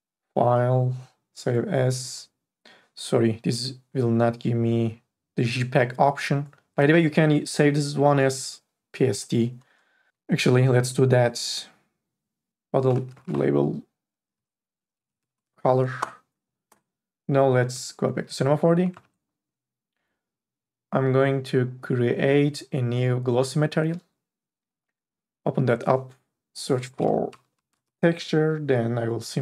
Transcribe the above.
File, save as. Sorry, this will not give me the JPEG option. By the way, you can save this one as PSD. Actually, let's do that. Bottle label color. Now let's go back to Cinema 4D. I'm going to create a new glossy material. Open that up, search for texture, then I will